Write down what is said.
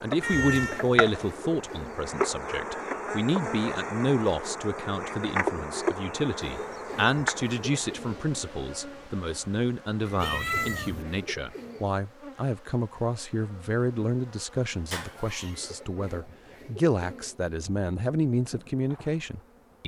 And if we would employ a little thought on the present subject, we need be at no loss to account for the influence of utility, and to deduce it from principles the most known and avowed in human nature. Why, I have come across here varied learned discussions of the questions as to whether Gilacs, that is men, have any means of communication.